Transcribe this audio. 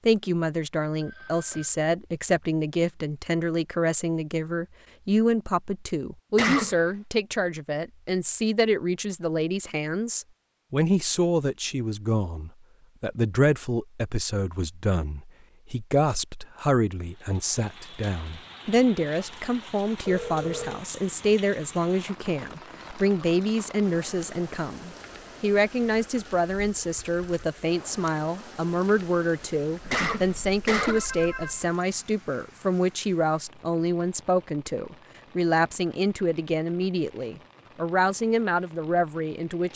"Thank you, mother's darling," Elsie said, accepting the gift and tenderly caressing the giver. "You and papa, too. Will you, sir, take charge of it, and see that it reaches the lady's hands?" When he saw that she was gone, that the dreadful episode was done, he gasped hurriedly and sat down. "Then, dearest, come home to your father's house, and stay there as long as you can. Bring babies and nurses and come." He recognized his brother and sister with a faint smile, a murmured word or two, then sank into a state of semi-stupor from which he roused only when spoken to, relapsing into it again immediately, or rousing him out of the reverie into which